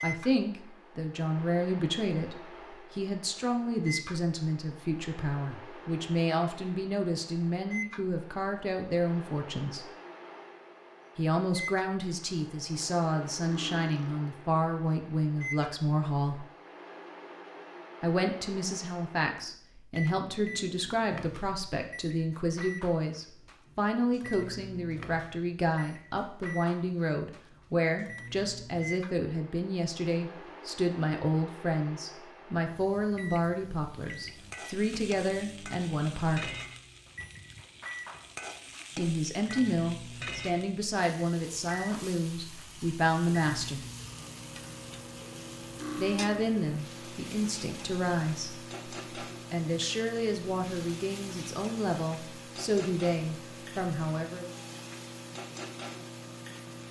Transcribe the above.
I think, though John rarely betrayed it, he had strongly this presentiment of future power, which may often be noticed in men who have carved out their own fortunes. He almost ground his teeth as he saw the sun shining on the far white wing of Luxmore Hall. I went to Mrs. Halifax and helped her to describe the prospect to the inquisitive boys, finally coaxing the refractory Guy up the winding road where, just as if it had been yesterday, stood my old friends, my 4 Lombardy poplars, 3 together and 1 apart. In his empty mill, standing beside one of its silent looms, we found the master. They have in them the instinct to rise, and as surely as water regains its own level, so do they, from however